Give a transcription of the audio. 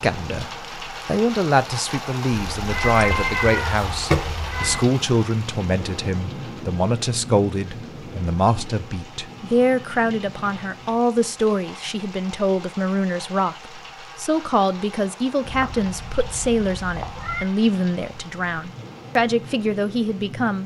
gander. They weren't allowed to sweep the leaves in the drive at the great house. The school children tormented him, the monitor scolded, and the master beat. There crowded upon her all the stories she had been told of Marooner's Rock, so called because evil captains put sailors on it and leave them there to drown. Tragic figure though he had become,